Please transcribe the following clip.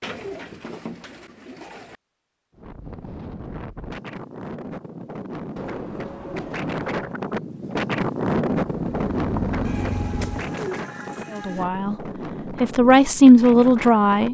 A while. If the rice seems a little dry,